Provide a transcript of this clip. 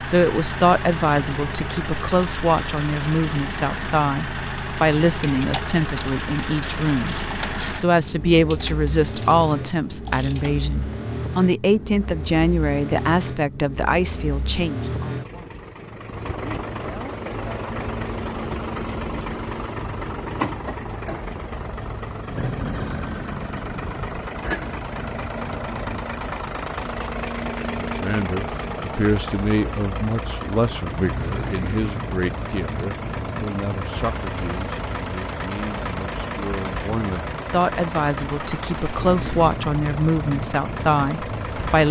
so it was thought advisable to keep a close watch on their movements outside by listening attentively in each room, so as to be able to resist all attempts at invasion. On the 18th of January, the aspect of the ice field changed all at once. Xander appears to me of much lesser vigor in his great theater than that of Socrates in his mean and obscure employment. Thought advisable to keep a close watch on their movements outside by